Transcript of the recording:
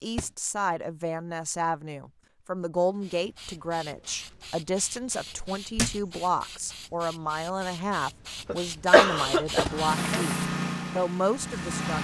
east side of Van Ness Avenue, from the Golden Gate to Greenwich. A distance of 22 blocks, or a mile and a half, was dynamited a block deep, though most of the structure